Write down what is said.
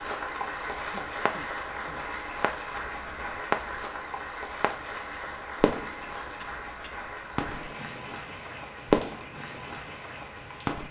(no speech)